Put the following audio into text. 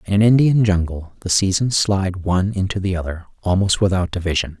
In an Indian jungle, the seasons slide one into the other, almost without division.